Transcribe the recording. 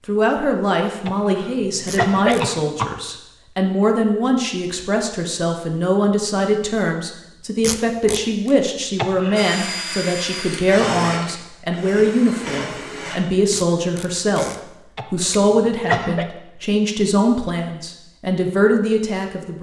Throughout her life, Molly Hayes had admired soldiers, and more than once she expressed herself in no undecided terms to the effect that she wished she were a man so that she could bear arms and wear a uniform and be a soldier herself, who saw what had happened, changed his own plans, and diverted the attack of the